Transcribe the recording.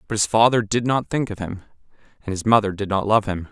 But his father did not think of him, and his mother did not love him.